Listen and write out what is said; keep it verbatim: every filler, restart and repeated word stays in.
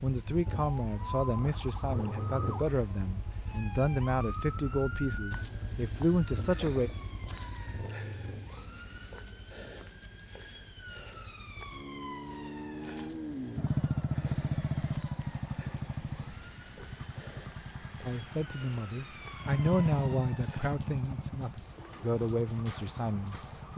When the three comrades saw that Mistress Simon had got the better of them and done them out of fifty gold pieces, they flew into such a rage I said to the mother, "I know now why that proud thing eats nothing." Rode away from Mistress Simon.